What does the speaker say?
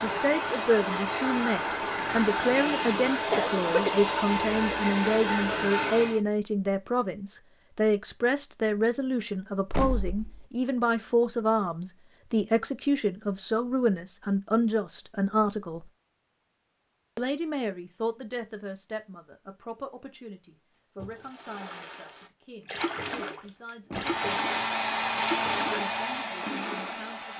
The States of Burgundy soon met, and declaring against the clause which contained an engagement for alienating their province, they expressed their resolution of opposing, even by force of arms, the execution of so ruinous and unjust an article. Lady Mary thought the death of her stepmother a proper opportunity for reconciling herself to the king, who, besides